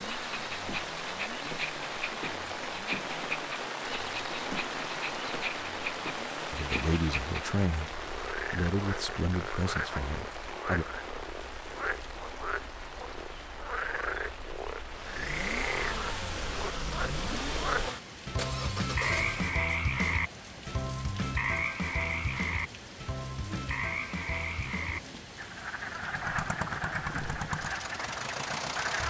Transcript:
The ladies of their train, loaded with splendid presents for him,